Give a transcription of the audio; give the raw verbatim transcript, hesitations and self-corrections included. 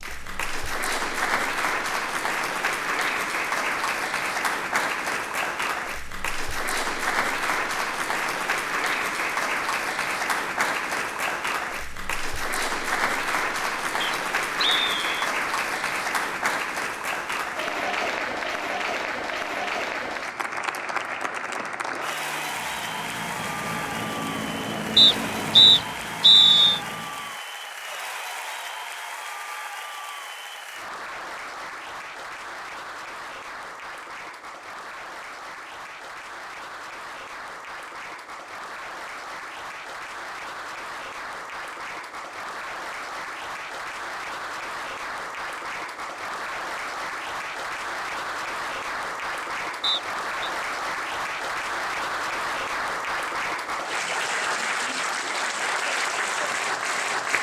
(no speech)